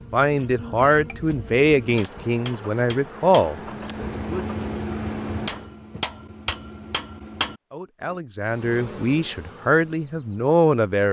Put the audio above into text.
find it hard to inveigh against kings when I recall without Alexander we should hardly have known of Arab